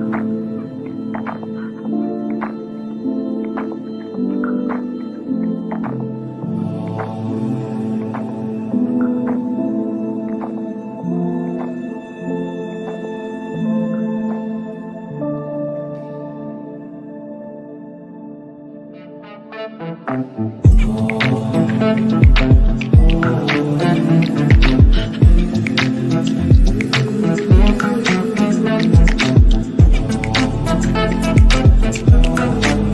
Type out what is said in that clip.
(no speech)